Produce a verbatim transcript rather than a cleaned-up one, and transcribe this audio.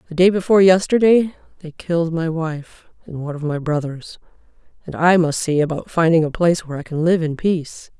The day before yesterday, they killed my wife and one of my brothers, and I must see about finding a place where I can live in peace.